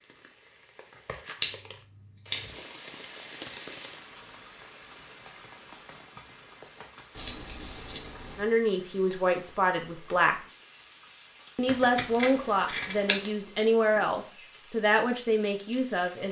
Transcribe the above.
Underneath he was white spotted with black. You need less woolen cloth than is used anywhere else, so that which they make use of is